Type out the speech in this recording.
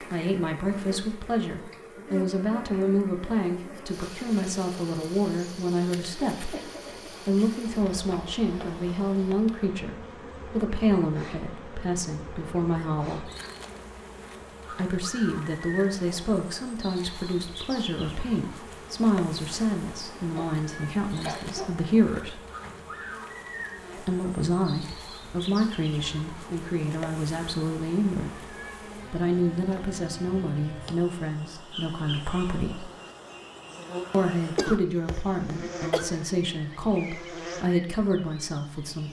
I ate my breakfast with pleasure. I was about to remove a plank to procure myself a little water when I heard a step, and looking through a small chink, I beheld a young creature with a pail on her head passing before my hovel. I perceived that the words they spoke sometimes produced pleasure or pain, smiles or sadness in the minds and countenances of the hearers. And what was I? Of my creation and creator I was absolutely ignorant, but I knew that I possessed no money, no friends, no kind of property. Before I had quitted your apartment and the sensation of cold, I had covered myself with some